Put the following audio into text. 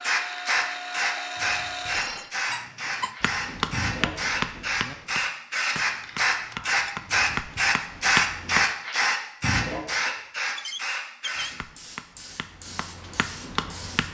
(no speech)